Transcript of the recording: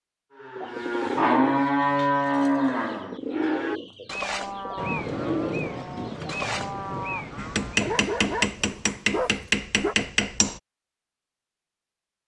(no speech)